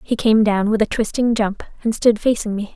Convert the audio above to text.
He came down with a twisting jump and stood facing me.